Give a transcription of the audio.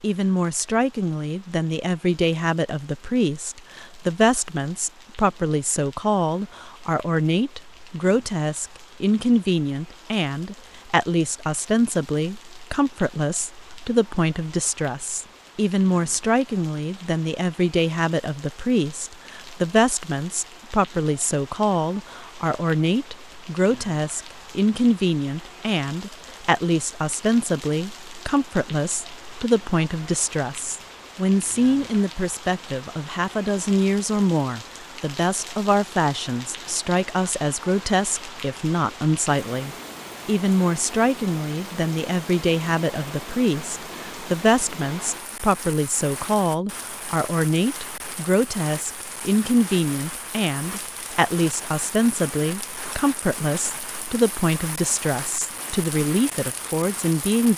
Even more strikingly than the everyday habit of the priest, the vestments, properly so called, are ornate, grotesque, inconvenient, and, at least ostensibly, comfortless to the point of distress. Even more strikingly than the everyday habit of the priest, the vestments, properly so called, are ornate, grotesque, inconvenient, and, at least ostensibly, comfortless to the point of distress. When seen in the perspective of half a dozen years or more, the best of our fashions strike us as grotesque, if not unsightly. Even more strikingly than the everyday habit of the priest, the vestments, properly so called, are ornate, grotesque, inconvenient, and, at least ostensibly, comfortless to the point of distress, to the relief it affords in being